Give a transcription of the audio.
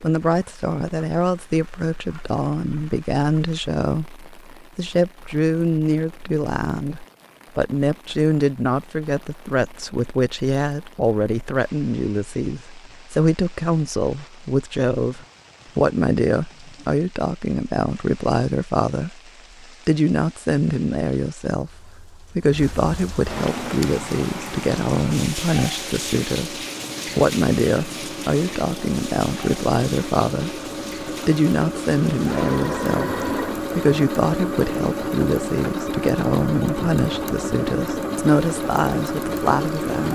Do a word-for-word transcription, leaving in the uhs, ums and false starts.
When the bright star that heralds the approach of dawn began to show, the ship drew near to land. But Neptune did not forget the threats with which he had already threatened Ulysses. So he took counsel with Jove. "What, my dear, are you talking about?" replied her father. "Did you not send him there yourself, because you thought it would help Ulysses to get home and punish the suitors?" "What, my dear, are you talking about?" replied her father. "Did you not send him there yourself, because you thought it would help Ulysses to get home and punish the suitors?" Notice thighs with the flat of his hand.